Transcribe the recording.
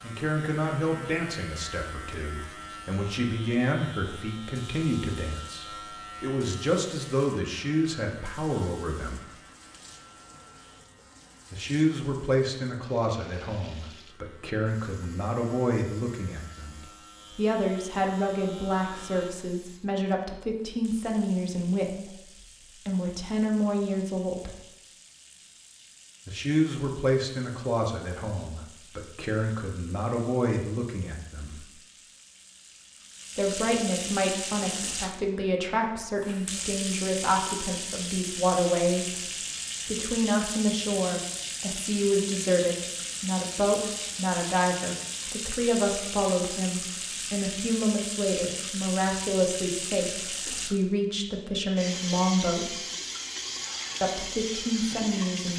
and Karen could not help dancing a step or two, and when she began, her feet continued to dance. It was just as though the shoes had power over them. The shoes were placed in a closet at home, but Karen could not avoid looking at them. The others had rugged black surfaces measured up to 15 centimeters in width and were 10 or more years old. The shoes were placed in a closet at home, but Karen could not avoid looking at them. Their brightness might unexpectedly attract certain dangerous occupants of these waterways. Between us and the shore, a sea was deserted. Not a boat, not a diver. The three of us followed him, and a few moments later, miraculously safe, we reached the fisherman's longboat, up to 15 centimeters in